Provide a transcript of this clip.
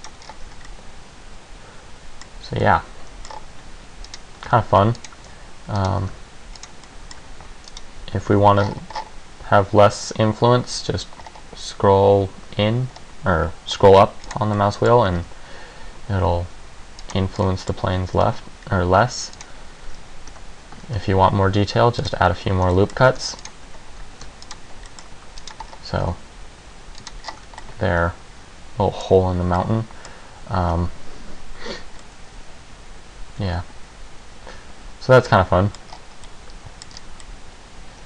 So yeah, kind of fun. If we want to have less influence, just scroll in or scroll up on the mouse wheel and it'll influence the planes left or less. If you want more detail, just add a few more loop cuts. So there, little hole in the mountain. Yeah, so that's kind of fun.